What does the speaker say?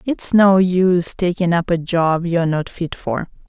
It's no use taking up a job you're not fit for.